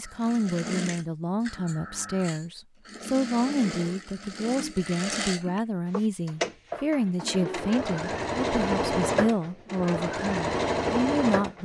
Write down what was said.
Collingwood remained a long time upstairs, so long indeed that the girls began to be rather uneasy, fearing that she had fainted, or perhaps was ill or overcome. They knew not